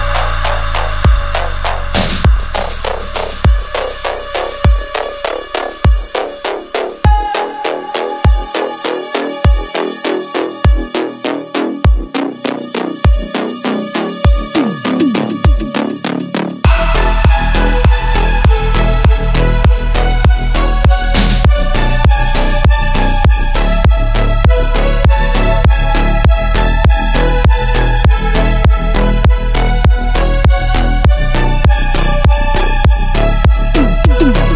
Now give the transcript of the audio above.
(no speech)